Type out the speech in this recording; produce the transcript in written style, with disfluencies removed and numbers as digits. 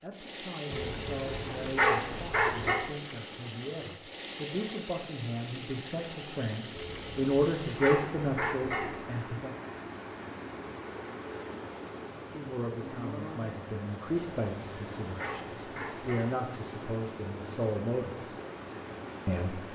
Epstein starred Harry in Fox's full-length Henrietta. The Duke of Buckingham had been sent to France in order to grace the nuptials and protect humor of the Commons might have been increased by these considerations. We are not to suppose them the sole motives.